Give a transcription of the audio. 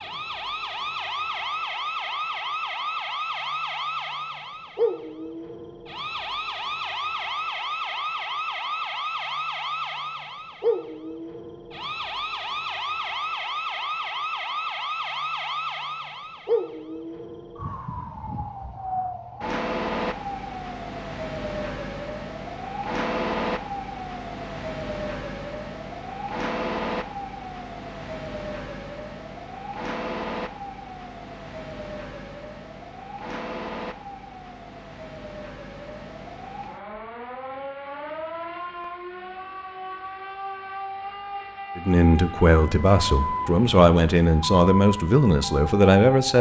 Into Quail Tibasso from, so I went in and saw the most villainous loafer that I've ever set